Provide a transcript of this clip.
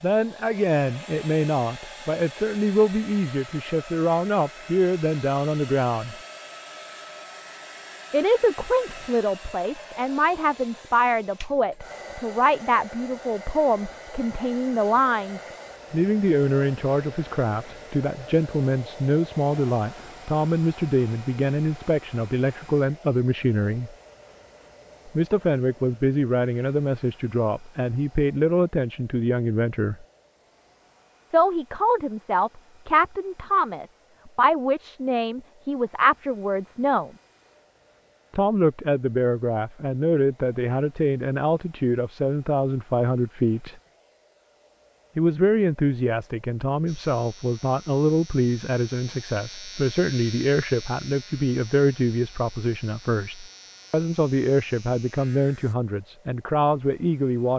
Then again it may not, but it certainly will be easier to shift it around up here than down on the ground." It is a quaint little place, and might have inspired the poet to write that beautiful poem containing the lines, "Leaving the owner in charge of his craft, to that gentleman's no small delight, Tom and Mr. Damon began an inspection of the electrical and other machinery." Mr. Fenwick was busy writing another message to drop, and he paid little attention to the young inventor. "So he called himself Captain Thomas, by which name he was afterwards known." Tom looked at the barograph and noted that they had attained an altitude of 7,500 feet. He was very enthusiastic, and Tom himself was not a little pleased at his own success, for certainly the airship had looked to be a very dubious proposition at first. The presence of the airship had become known to hundreds, and crowds were eagerly watching